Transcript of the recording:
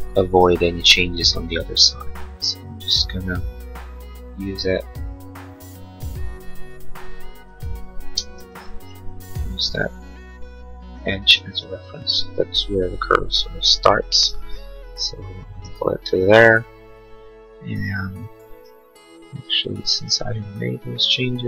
avoid any changes on the other side. So I'm just gonna use it. Use that edge as a reference. That's where the curve sort of starts. So pull it to there, and actually, since I made those changes,